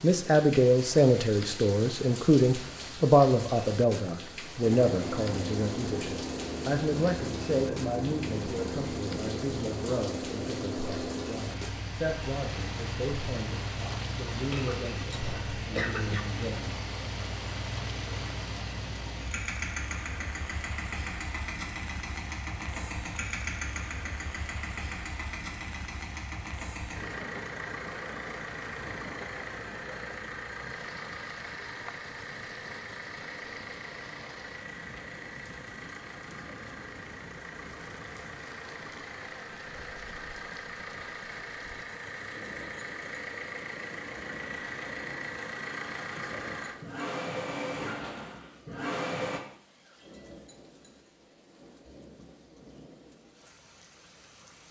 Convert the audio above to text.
Miss Abigail's sanitary stores, including a bottle of Apa Beldoc, were never called into requisition. I've neglected to say that my movements were accompanied by Guzman Rowe in different parts of the job. Seth Johnson was both hands in the box, but leaning against the box, leaning in the game.